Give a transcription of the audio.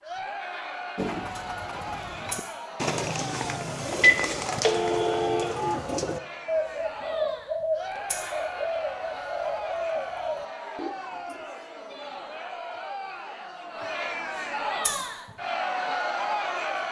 (no speech)